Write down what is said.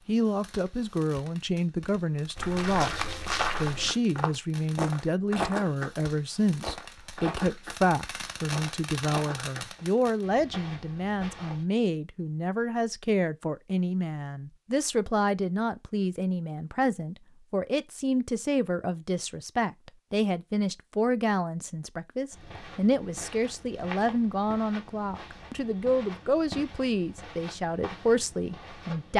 He locked up his girl and chained the governess to a rock, where she has remained in deadly terror ever since, but kept fat for me to devour her. Your legend demands a maid who never has cared for any man. This reply did not please any man present, for it seemed to savor of disrespect. They had finished 4 gallons since breakfast, and it was scarcely 11 gone on the clock. To the guild of Go As You Please, they shouted hoarsely, and